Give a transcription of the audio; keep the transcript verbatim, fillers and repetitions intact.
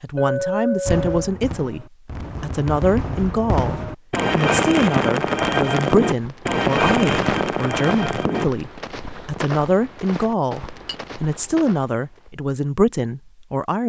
At one time, the center was in Italy, at another in Gaul, and at still another was in Britain, or Ireland, or Germany, or Italy. At another in Gaul, and at still another it was in Britain, or Ireland.